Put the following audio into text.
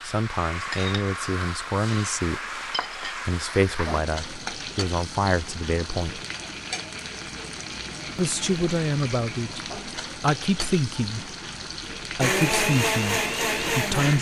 Sometimes, Amy would see him squirm in his seat, and his face would light up. He was on fire to debate a point. How stupid I am about it. I keep thinking. The times